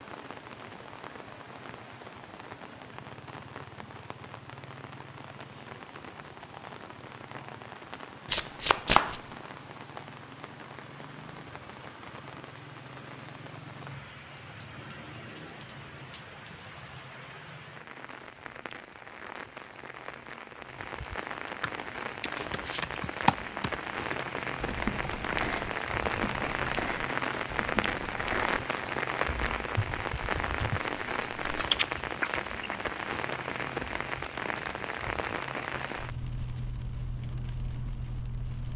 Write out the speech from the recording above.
(no speech)